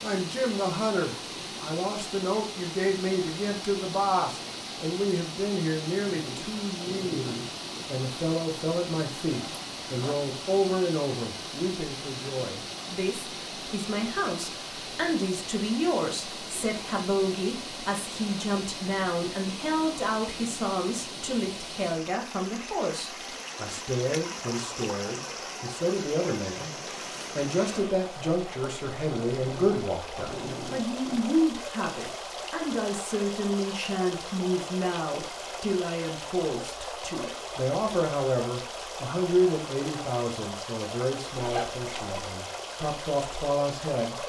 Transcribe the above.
I'm Jim the Hunter. I lost the note you gave me to give to the boss, and we have been here nearly 2 years. And the fellow fell at my feet and rolled over and over, weeping for joy. This is my house, and is to be yours, said Havogi as he jumped down and held out his arms to lift Helga from the horse. I stared and stared, and so did the other man. And just at that juncture, Sir Henry and Good walked up. But you would have it, and I certainly shan't move now till I am forced to. They offer, however, 180,000 for a very small portion of them. Chopped off Twala's head